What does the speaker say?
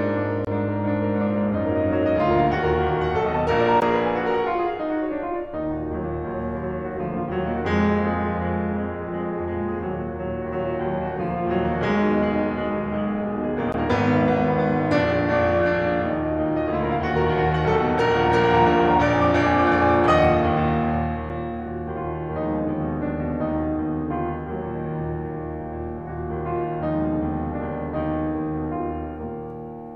(no speech)